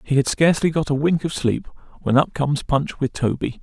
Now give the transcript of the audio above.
He had scarcely got a wink of sleep when up comes Punch with Toby.